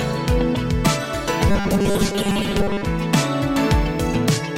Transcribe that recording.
(no speech)